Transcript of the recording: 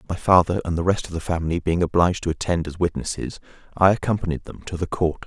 My father and the rest of the family being obliged to attend as witnesses, I accompanied them to the court.